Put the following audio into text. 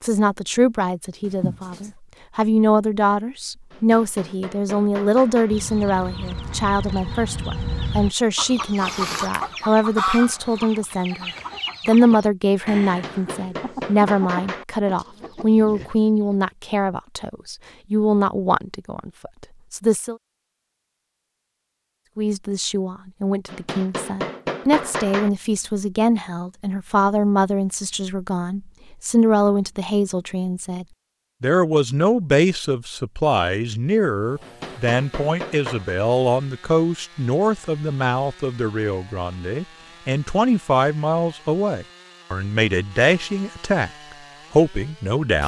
'Tis not the true bride, said he to the father. Have you no other daughters? No, said he, there is only a little dirty Cinderella here, the child of my first wife. I am sure she cannot be the bride. However, the prince told him to send her. Then the mother gave her a knife and said, never mind, cut it off. When you are queen, you will not care about toes. You will not want to go on foot. So the silly squeezed the shoe on and went to the king's son. Next day, when the feast was again held, and her father, mother, and sisters were gone, Cinderella went to the hazel tree and said, there was no base of supplies nearer than Point Isabel on the coast north of the mouth of the Rio Grande and 25 miles away, and made a dashing attack, hoping, no doubt,